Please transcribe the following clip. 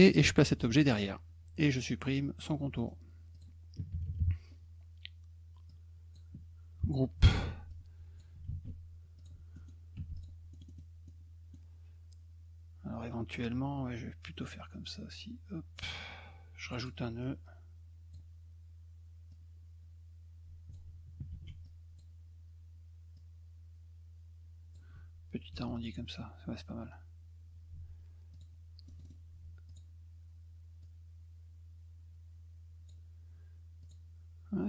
et je place cet objet derrière. Et je supprime son contour. Groupe. Alors éventuellement, ouais, je vais plutôt faire comme ça aussi. Hop. Je rajoute un nœud. Petit arrondi comme ça, ouais, c'est pas mal. Ouais,